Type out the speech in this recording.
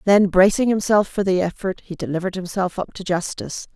Then, bracing himself for the effort, he delivered himself up to justice.